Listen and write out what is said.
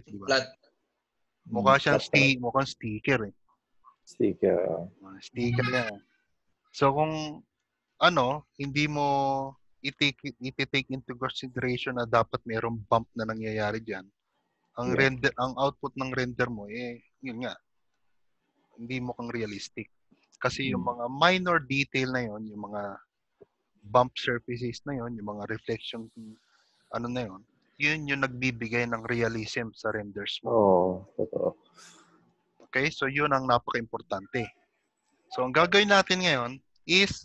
Diba? Mukha siyang mukhang sticker eh. Sticker yan. So kung hindi mo i-take into consideration na dapat mayroong bump na nangyayari diyan. Ang output ng render mo yun nga. Hindi mo kang realistic. Kasi yung mga minor detail na yun, yung mga bump surfaces na yun, yung mga reflection na yun, yun yung nagbibigay ng realism sa renders mo. Totoo. Okay, so yun ang napaka-importante. So ang gagawin natin ngayon is